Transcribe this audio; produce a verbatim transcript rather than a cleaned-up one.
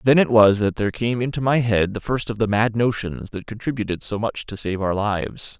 Then it was that there came into my head the first of the mad notions that contributed so much to save our lives.